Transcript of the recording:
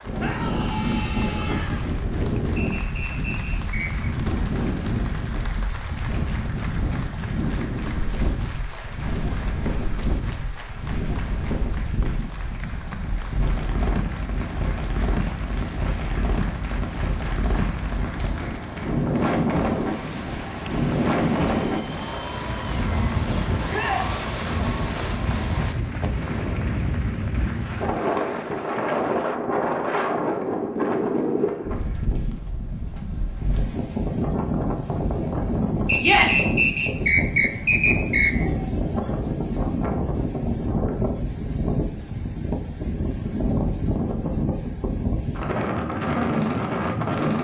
(no speech)